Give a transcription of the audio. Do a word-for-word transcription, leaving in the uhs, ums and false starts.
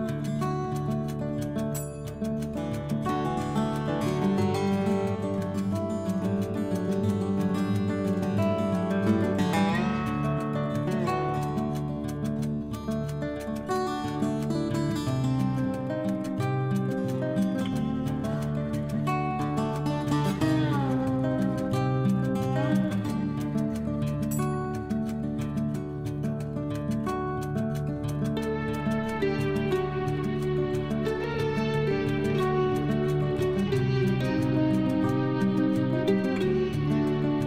(no speech)